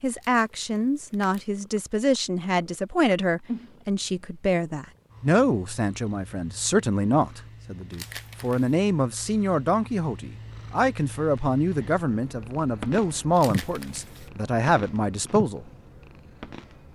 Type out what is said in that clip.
His actions, not his disposition, had disappointed her, and she could bear that. "No, Sancho, my friend, certainly not," said the Duke. "For in the name of Señor Don Quixote, I confer upon you the government of one of no small importance that I have at my disposal."